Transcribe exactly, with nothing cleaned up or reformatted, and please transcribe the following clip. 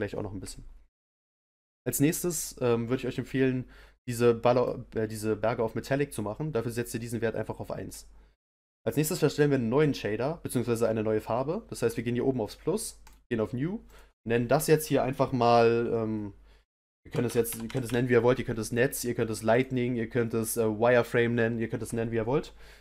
gleich auch noch ein bisschen. Als nächstes ähm, würde ich euch empfehlen, diese, Baller, äh, diese Berge auf Metallic zu machen. Dafür setzt ihr diesen Wert einfach auf eins. Als nächstes erstellen wir einen neuen Shader, beziehungsweise eine neue Farbe. Das heißt, wir gehen hier oben aufs Plus, gehen auf New, nennen das jetzt hier einfach mal, ähm, ihr könnt es jetzt, ihr könnt es nennen, wie ihr wollt, ihr könnt es Netz, ihr könnt es Lightning, ihr könnt es äh, Wireframe nennen, ihr könnt es nennen, wie ihr wollt.